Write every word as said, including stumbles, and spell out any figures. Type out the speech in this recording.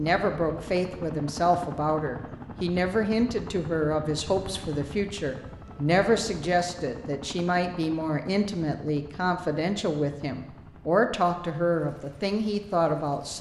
never broke faith with himself about her. He never hinted to her of his hopes for the future, never suggested that she might be more intimately confidential with him, or talk to her of the thing he thought about